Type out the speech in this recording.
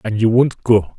and you won't go.